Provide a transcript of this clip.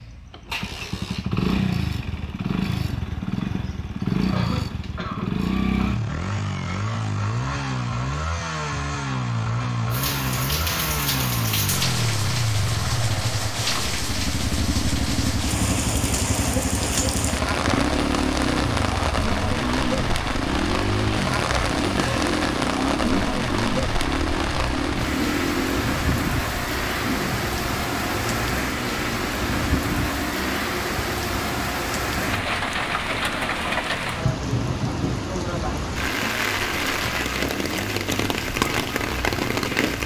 (no speech)